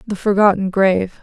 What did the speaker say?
The Forgotten Grave.